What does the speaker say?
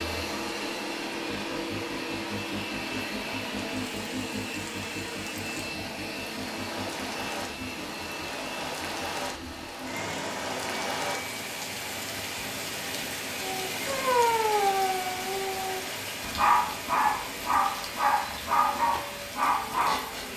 (no speech)